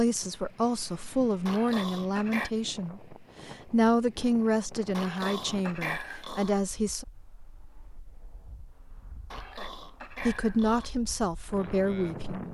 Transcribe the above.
places were also full of mourning and lamentation. Now the king rested in a high chamber, and as he could not himself forbear weeping.